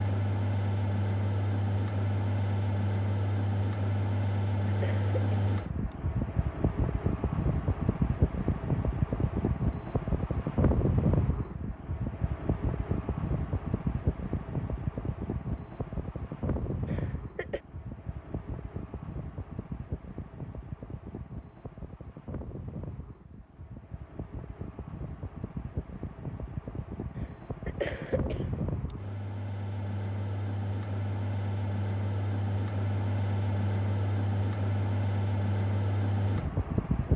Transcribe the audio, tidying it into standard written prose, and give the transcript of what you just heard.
(no speech)